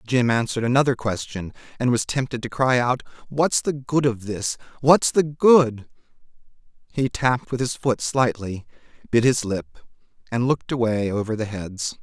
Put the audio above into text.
Jim answered another question and was tempted to cry out, "What's the good of this? What's the good?" He tapped with his foot slightly, bit his lip, and looked away over the heads.